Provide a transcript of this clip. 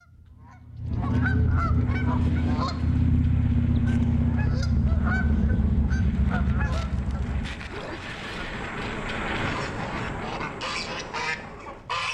(no speech)